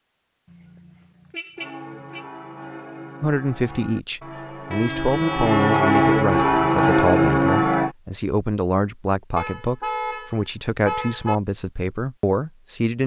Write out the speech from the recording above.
"250 each, and these 12 napoleons will make it right," said the tall banker, as he opened a large black pocket-book, from which he took out two small bits of paper, for, seated